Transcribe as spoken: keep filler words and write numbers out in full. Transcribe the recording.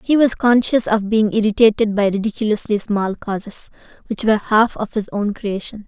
He was conscious of being irritated by ridiculously small causes, which were half of his own creation.